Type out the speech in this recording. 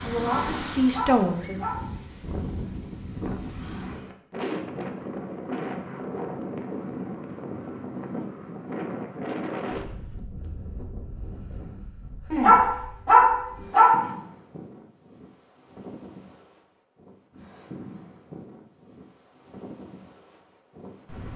She started.